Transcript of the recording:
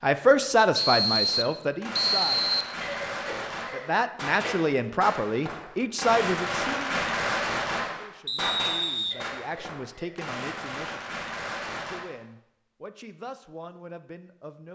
I first satisfied myself that naturally and properly, each side was exceedingly should not believe that the action was taken on its initiative to win. What she thus won would have been of no